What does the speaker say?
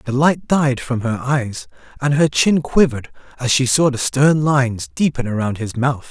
The light died from her eyes, and her chin quivered as she saw the stern lines deepen around his mouth.